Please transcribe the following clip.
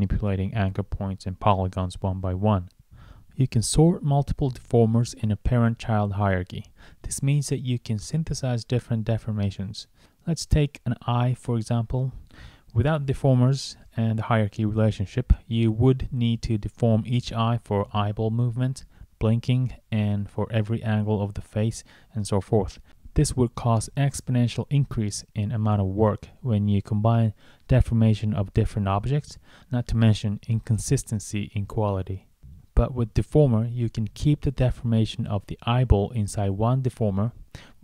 manipulating anchor points and polygons one by one. You can sort multiple deformers in a parent-child hierarchy. This means that you can synthesize different deformations. Let's take an eye, for example. Without deformers and the hierarchy relationship, you would need to deform each eye for eyeball movement, blinking, and for every angle of the face, and so forth. This would cause exponential increase in amount of work when you combine deformation of different objects, not to mention inconsistency in quality. But with deformer, you can keep the deformation of the eyeball inside one deformer,